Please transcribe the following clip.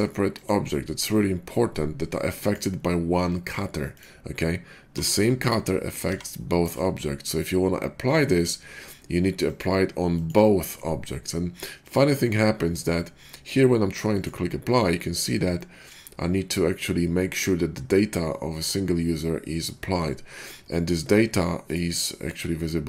separate object. It's really important that are affected by one cutter, okay? The same cutter affects both objects. So if you want to apply this, you need to apply it on both objects. And funny thing happens that here when I'm trying to click apply, you can see that I need to actually make sure that the data of a single user is applied. And this data is actually visible